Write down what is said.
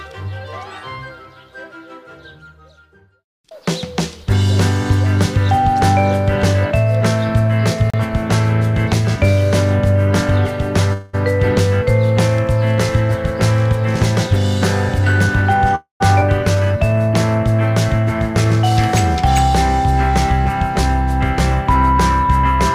(no speech)